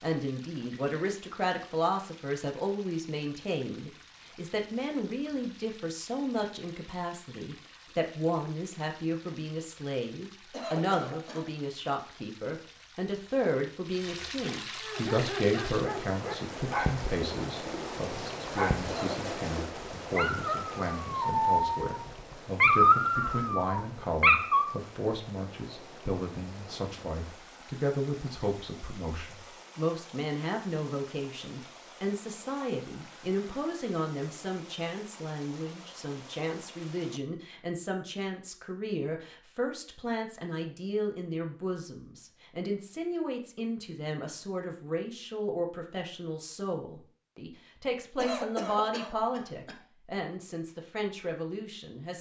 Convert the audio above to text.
And indeed, what aristocratic philosophers have always maintained is that men really differ so much in capacity that one is happier for being a slave, another for being a shopkeeper, and a third for being a king. She thus gave her accounts of 15 cases of experiences in Kent, in Flanders, in Flanders, and elsewhere, of the difference between line and collar, of forced marches, billeting, and such like, together with his hopes of promotion. Most men have no vocation, and society, in imposing on them some chance language, some chance religion, and some chance career, first plants an ideal in their bosoms, and insinuates into them a sort of racial or professional soul. Takes place in the body politic, and since the French Revolution has